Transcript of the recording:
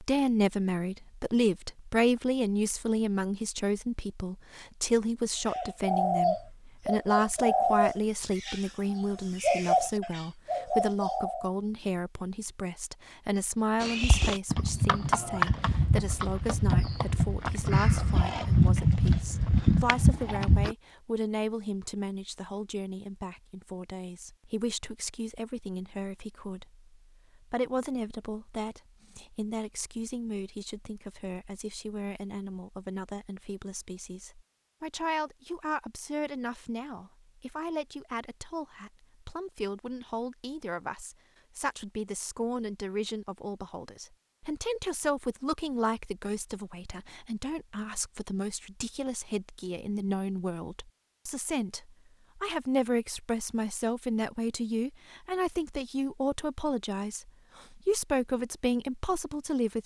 Dan never married, but lived bravely and usefully among his chosen people till he was shot defending them, and at last lay quietly asleep in the green wilderness he loved so well, with a lock of golden hair upon his breast and a smile on his face which seemed to say that a slogger's knight had fought his last fight and was at peace. The device of the railway would enable him to manage the whole journey and back in 4 days. He wished to excuse everything in her if he could, but it was inevitable that, in that excusing mood, he should think of her as if she were an animal of another and feebler species. "My child, you are absurd enough now. If I let you add a tall hat, Plumfield wouldn't hold either of us. Such would be the scorn and derision of all beholders. Content yourself with looking like the ghost of a waiter, and don't ask for the most ridiculous headgear in the known world." "Assent. I have never expressed myself in that way to you, and I think that you ought to apologize. You spoke of its being impossible to live with